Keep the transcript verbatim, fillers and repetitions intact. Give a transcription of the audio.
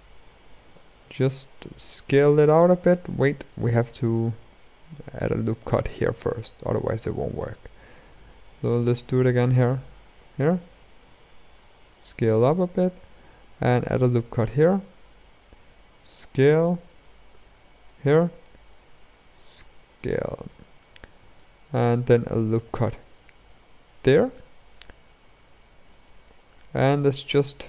just scale it out a bit. Wait, we have to add a loop cut here first, otherwise it won't work. So let's do it again here. Here, scale up a bit and add a loop cut here. Scale here, scale, and then a loop cut there. And let's just